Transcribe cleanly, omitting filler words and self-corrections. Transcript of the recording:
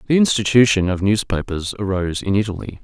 The institution of newspapers arose in Italy.